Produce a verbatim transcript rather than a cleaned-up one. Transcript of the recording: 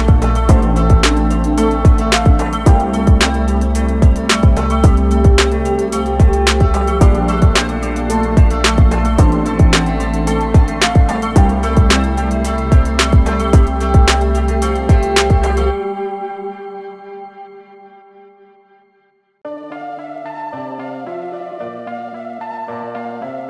(no speech)